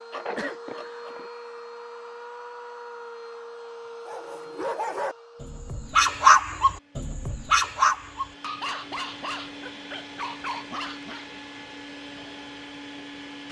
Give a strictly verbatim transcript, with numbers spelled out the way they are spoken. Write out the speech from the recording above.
(no speech)